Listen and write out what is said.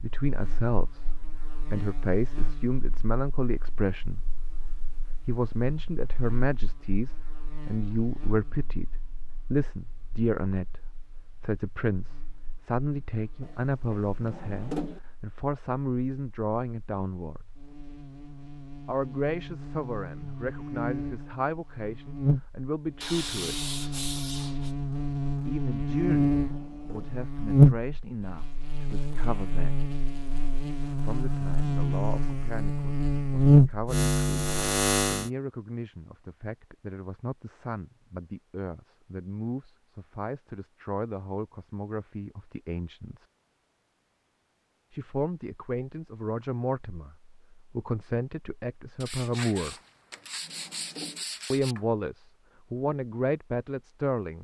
between ourselves," and her face assumed its melancholy expression. "He was mentioned at Her Majesty's, and you were pitied. Listen, dear Annette," said the Prince, suddenly taking Anna Pávlovna's hand and for some reason drawing it downward. "Our gracious sovereign recognizes his high vocation and will be true to it. Even a journey would have penetration enough to discover that. From the time the law of Copernicus was discovered in truth, the mere recognition of the fact that it was not the sun but the earth that moves sufficed to destroy the whole cosmography of the ancients." She formed the acquaintance of Roger Mortimer, who consented to act as her paramour. William Wallace, who won a great battle at Stirling,